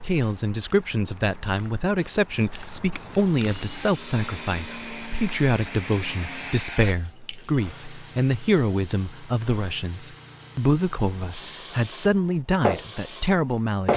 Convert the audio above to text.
Tales and descriptions of that time, without exception, speak only of the self-sacrifice, patriotic devotion, despair, grief, and the heroism of the Russians. Bezukhova had suddenly died of that terrible malady